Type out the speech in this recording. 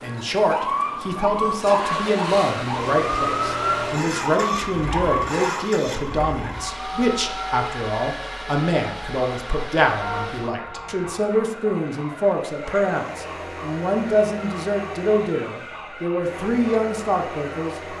In short, he felt himself to be in love in the right place, and was ready to endure a great deal of predominance, which, after all, a man could always put down when he liked. Should silver spoons and forks at per ounce, and 1 dozen dessert diddle-diddle. There were 3 young stockbrokers,